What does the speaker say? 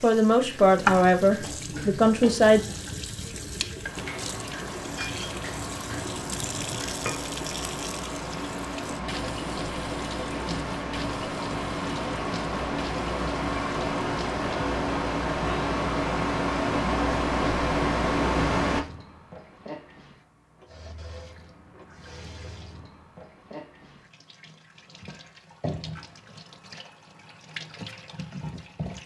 For the most part, however, the countryside